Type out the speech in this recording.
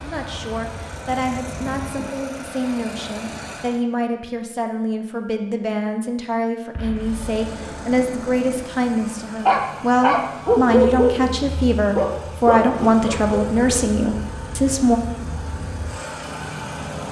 I'm not sure that I had not something of the same notion, that he might appear suddenly and forbid the banns entirely for Amy's sake and as the greatest kindness to her. Well, mind you don't catch the fever, for I don't want the trouble of nursing you. 'Tis more